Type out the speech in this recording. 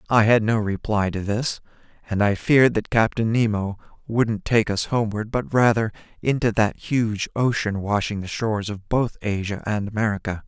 I had no reply to this, and I feared that Captain Nemo wouldn't take us homeward, but rather into that huge ocean washing the shores of both Asia and America.